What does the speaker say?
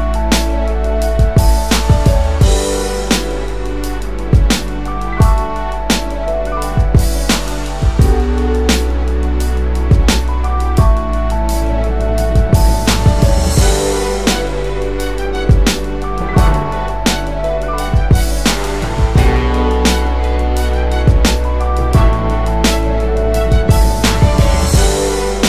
(no speech)